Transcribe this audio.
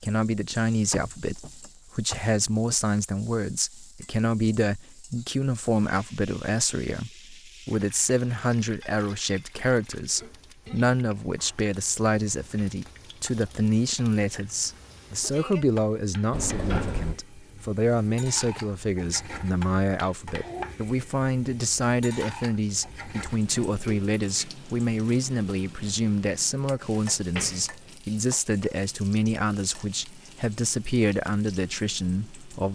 cannot be the Chinese alphabet, which has more signs than words. It cannot be the cuneiform alphabet of Assyria, with its 700 arrow-shaped characters, none of which bear the slightest affinity to the Phoenician letters. The circle below is not significant, for there are many circular figures in the Maya alphabet. If we find decided affinities between 2 or 3 letters, we may reasonably presume that similar coincidences existed as to many others which have disappeared under the attrition